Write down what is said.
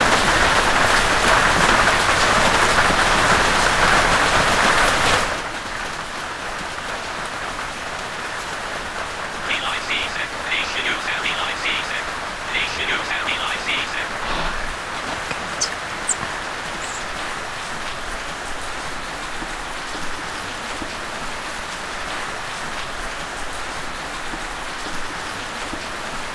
(no speech)